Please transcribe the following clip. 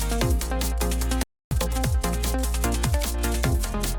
(no speech)